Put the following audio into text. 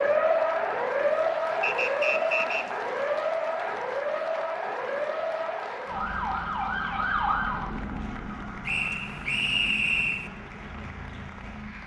(no speech)